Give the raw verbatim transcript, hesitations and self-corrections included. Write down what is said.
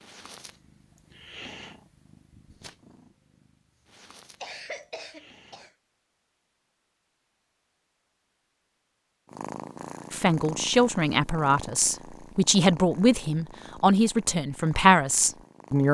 Fangled sheltering apparatus, which he had brought with him on his return from Paris.